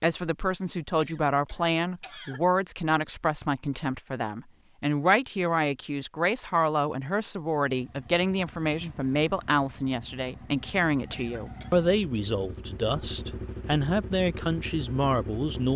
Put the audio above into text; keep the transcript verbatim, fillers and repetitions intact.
As for the persons who told you about our plan, words cannot express my contempt for them. And right here I accuse Grace Harlow and her sorority of getting the information from Mabel Allison yesterday and carrying it to you. Are they resolved to dust, and have their country's marbles no